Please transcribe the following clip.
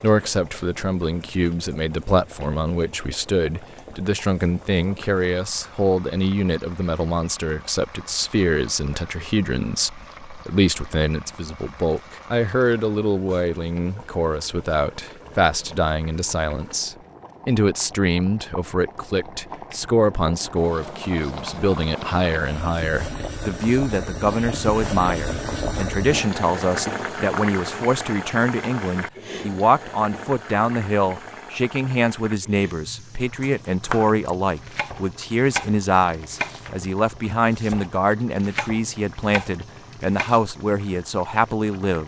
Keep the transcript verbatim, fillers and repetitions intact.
Nor except for the trembling cubes that made the platform on which we stood, did the shrunken thing carry us hold any unit of the metal monster except its spheres and tetrahedrons, at least within its visible bulk. I heard a little wailing chorus without, fast dying into silence. Into it streamed, over it clicked, score upon score of cubes, building it higher and higher. The view that the governor so admired, and tradition tells us that when he was forced to return to England, he walked on foot down the hill, shaking hands with his neighbors, patriot and Tory alike, with tears in his eyes, as he left behind him the garden and the trees he had planted, and the house where he had so happily lived.